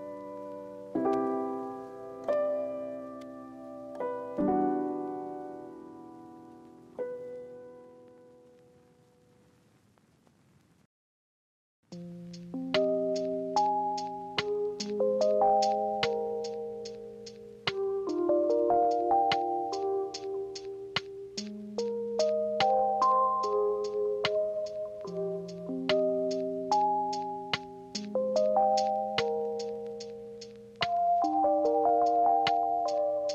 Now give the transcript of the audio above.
(no speech)